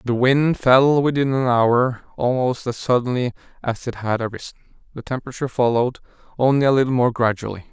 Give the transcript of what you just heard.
The wind fell within an hour, almost as suddenly as it had arisen. The temperature followed, only a little more gradually.